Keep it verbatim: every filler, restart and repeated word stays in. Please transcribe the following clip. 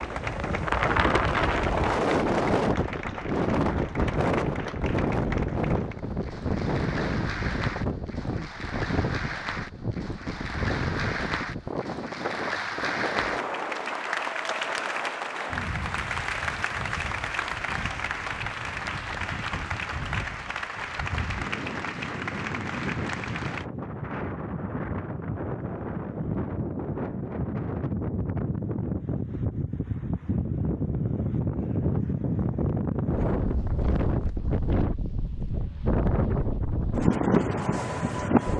(no speech)